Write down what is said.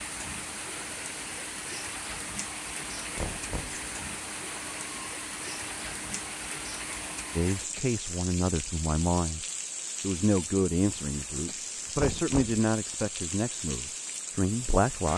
They chased one another through my mind. It was no good answering the brute, but I certainly did not expect his next move. String black rock